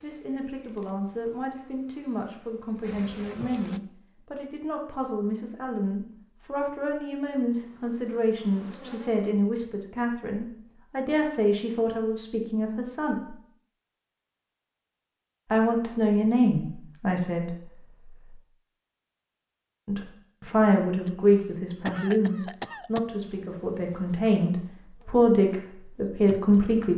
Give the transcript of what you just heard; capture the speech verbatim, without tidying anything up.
This inapplicable answer might have been too much for the comprehension of many, but it did not puzzle Missus Allen, for after only a moment's consideration she said in a whisper to Catherine, "I dare say she thought I was speaking of her son." "I want to know your name," I said. And fire would have agreed with his pantaloons, not to speak of what they contained. Poor Dick appeared completely